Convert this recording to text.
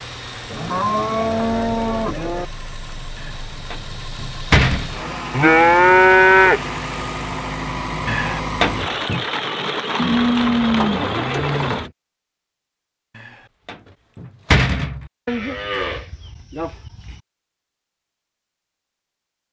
Go.